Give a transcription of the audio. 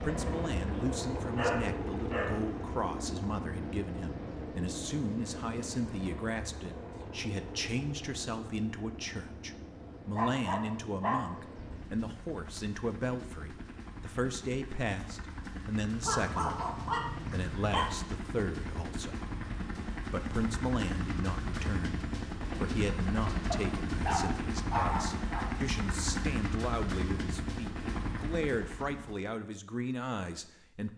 Prince Milan loosened from his neck the little gold cross his mother had given him, and as soon as Hyacinthia grasped it, she had changed herself into a church, Milan into a monk, and the horse into a belfry. The first day passed, and then the second, and at last the third also. But Prince Milan did not return, for he had not taken Hyacinthia's advice. Priscian stamped loudly with his feet, glared frightfully out of his green eyes, and